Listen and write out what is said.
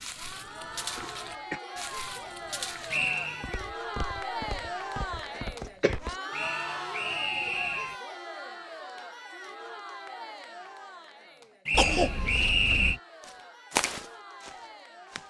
(no speech)